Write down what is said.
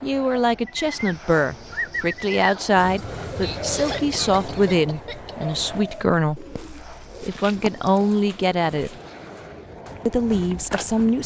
You were like a chestnut burr, prickly outside, but silky soft within, and a sweet kernel, if one can only get at it. With the leaves of some new